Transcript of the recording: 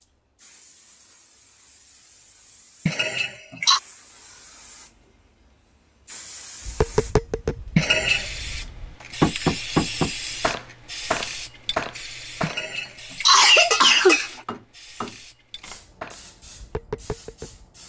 (no speech)